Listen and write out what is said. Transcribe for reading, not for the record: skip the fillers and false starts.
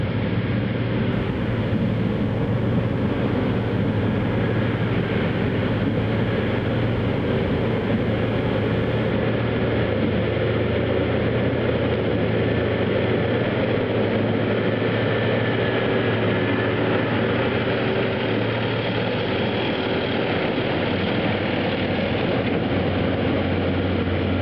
(no speech)